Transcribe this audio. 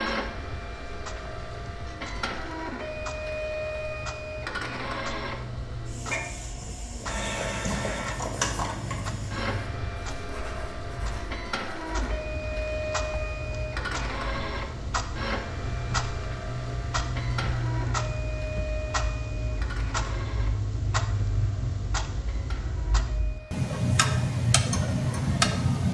(no speech)